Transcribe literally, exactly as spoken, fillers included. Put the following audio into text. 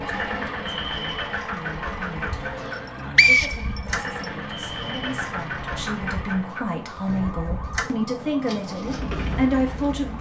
She would have been quite honourable. Me to think a little, and I've thought of